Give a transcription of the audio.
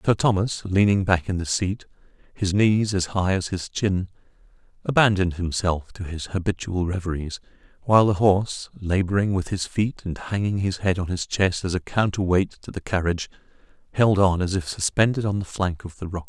For Thomas, leaning back in the seat, his knees as high as his chin, abandoned himself to his habitual reveries, while the horse, labouring with his feet and hanging his head on his chest as a counterweight to the carriage, held on as if suspended on the flank of the rock.